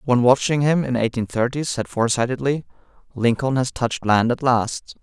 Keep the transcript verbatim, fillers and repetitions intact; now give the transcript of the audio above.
When watching him in eighteen thirty said foresightedly, "Lincoln has touched land at last."